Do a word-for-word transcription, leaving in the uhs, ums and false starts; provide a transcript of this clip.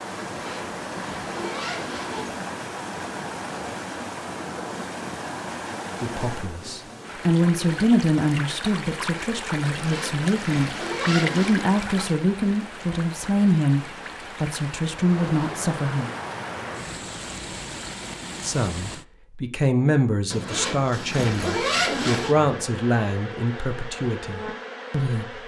The populace. And when Sir Dinadan understood that Sir Tristram had heard Sir Lucan, he would have ridden after Sir Lucan for to have slain him, but Sir Tristram would not suffer him. Some became members of the Star Chamber with grants of land in perpetuity.